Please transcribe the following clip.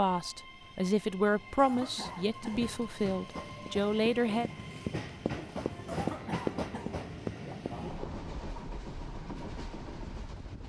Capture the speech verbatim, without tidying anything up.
past, as if it were a promise yet to be fulfilled. Jo laid her head